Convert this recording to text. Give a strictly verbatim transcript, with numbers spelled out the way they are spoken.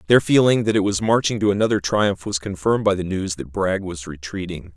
Their feeling that it was marching to another triumph was confirmed by the news that Bragg was retreating.